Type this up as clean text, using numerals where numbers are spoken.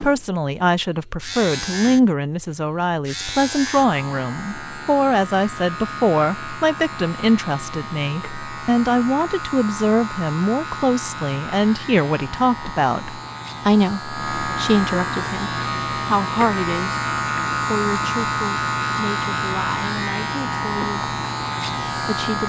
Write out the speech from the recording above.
Personally, I should have preferred to linger in Mrs. O'Reilly's pleasant drawing-room, for, as I said before, my victim interested me, and I wanted to observe him more closely and hear what he talked about. "I know," she interrupted him, "how hard it is for your truthful nature to lie, and I do it for you." But she did